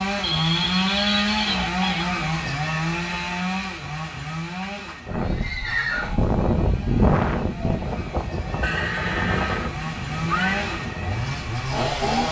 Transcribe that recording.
(no speech)